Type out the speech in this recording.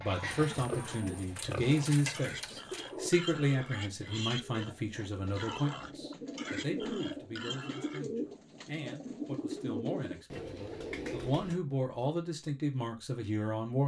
by the first opportunity to gaze in his face, secretly apprehensive he might find the features of another acquaintance, but they proved to be those of a stranger, and, what was still more inexplicable, of one who bore all the distinctive marks of a Huron warrior.